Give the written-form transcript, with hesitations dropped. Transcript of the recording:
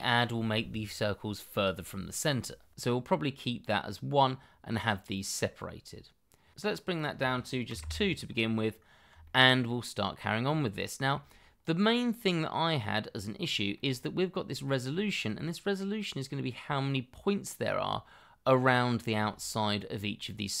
and we'll make these circles further from the center. So we'll probably keep that as 1 and have these separated. So let's bring that down to just 2 to begin with, and we'll start carrying on with this. Now, the main thing that I had as an issue is that we've got this resolution, and this resolution is going to be how many points there are around the outside of each of these